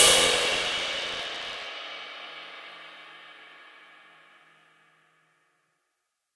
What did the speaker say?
(no speech)